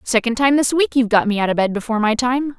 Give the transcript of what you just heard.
Second time this week you've got me out of bed before my time.